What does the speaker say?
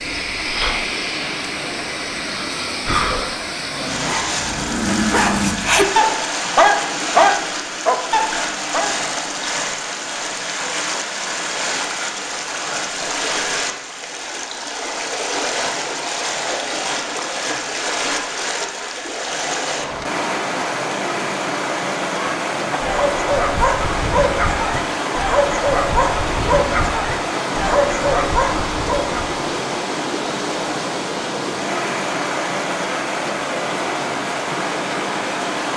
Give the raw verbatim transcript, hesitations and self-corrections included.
(no speech)